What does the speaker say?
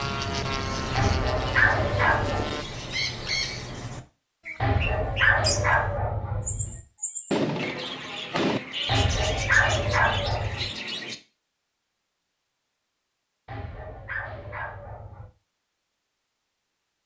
(no speech)